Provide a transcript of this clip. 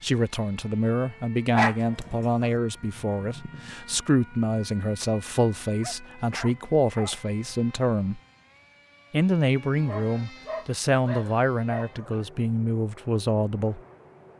She returned to the mirror and began again to put on airs before it, scrutinising herself full face and 3/4 face in turn. In the neighbouring room, the sound of iron articles being moved was audible.